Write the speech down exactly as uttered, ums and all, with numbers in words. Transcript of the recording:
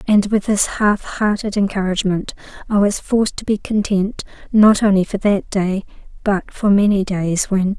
And with this half-hearted encouragement, I was forced to be content not only for that day, but for many days when,